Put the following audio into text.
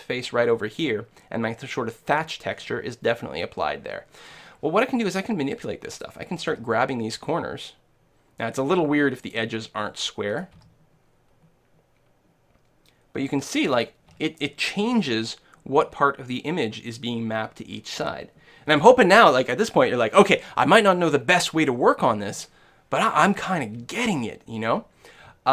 face right over here, and my sort of thatch texture is definitely applied there. Well, what I can do is I can manipulate this stuff. I can start grabbing these corners. Now, it's a little weird if the edges aren't square. But you can see, like, it changes what part of the image is being mapped to each side. And I'm hoping now, like, at this point, you're like, okay, I might not know the best way to work on this, but I'm kind of getting it, you know?